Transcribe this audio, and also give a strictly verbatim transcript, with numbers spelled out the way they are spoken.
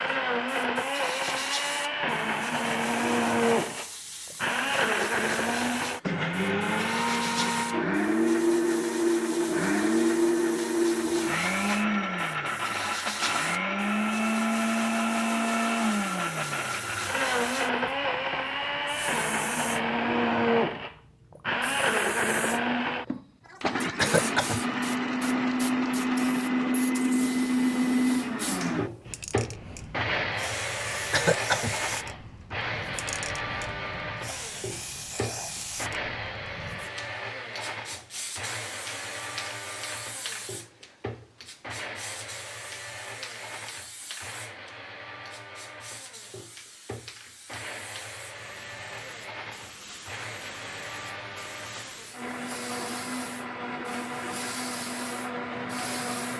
(no speech)